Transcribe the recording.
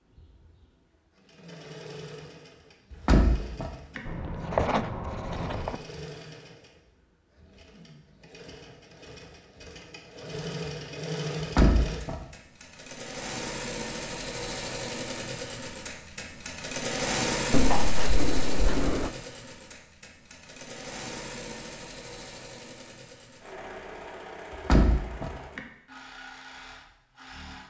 (no speech)